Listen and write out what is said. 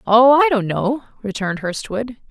"Oh, I don't know," returned Hurstwood.